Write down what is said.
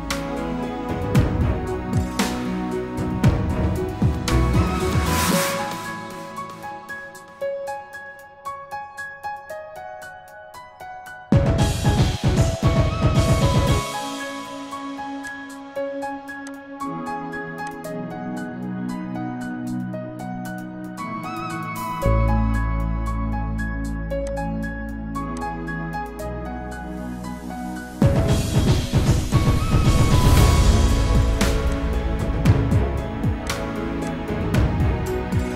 (no speech)